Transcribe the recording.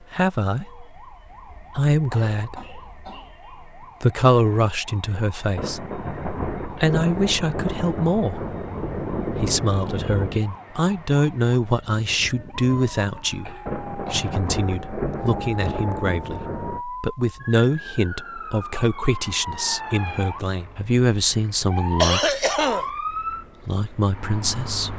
Have I? I am glad." The colour rushed into her face. "And I wish I could help more." He smiled at her again. "I don't know what I should do without you," she continued, looking at him gravely, but with no hint of coquettishness in her glance. "Have you ever seen someone like my princess?"